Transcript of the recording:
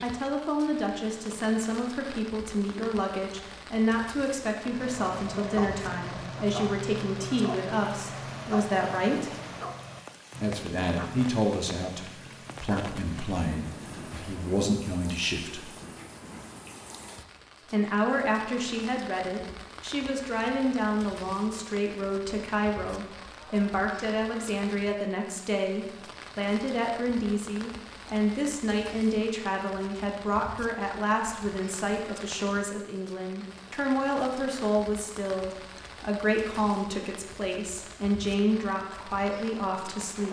I telephoned the Duchess to send some of her people to meet your luggage and not to expect you herself until dinner time, as you were taking tea with us. Was that right? As for Adam, he told us out plump and plain that he wasn't going to shift. An hour after she had read it, she was driving down the long straight road to Cairo, embarked at Alexandria the next day, landed at Brindisi, and this night and day traveling had brought her at last within sight of the shores of England. Turmoil of her soul was stilled. A great calm took its place, and Jane dropped quietly off to sleep.